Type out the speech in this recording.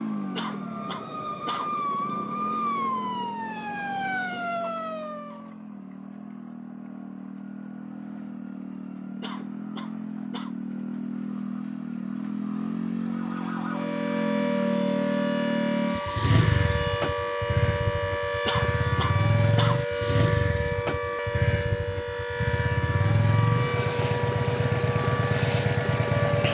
(no speech)